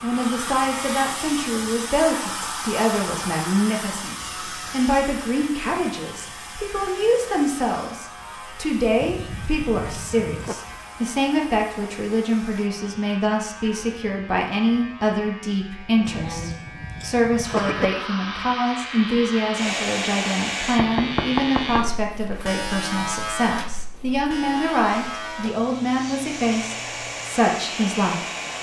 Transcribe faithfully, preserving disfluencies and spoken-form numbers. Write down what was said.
One of the sides of that century was delicate, the other was magnificent. And by the green cabbages, people amused themselves. Today, people are serious. The same effect which religion produces may thus be secured by any other deep interest. Service for a great human cause, enthusiasm for a gigantic plan, even the prospect of a great personal success. The young man arrived, the old man was effaced. Such is life.